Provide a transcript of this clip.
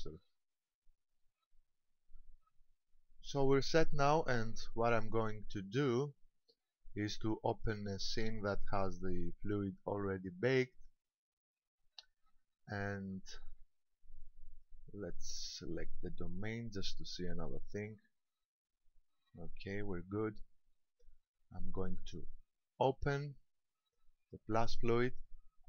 So we're set now, and what I'm going to do is to open a scene that has the fluid already baked, and let's select the domain just to see another thing. Okay, we're good. I'm going to open the plus fluid,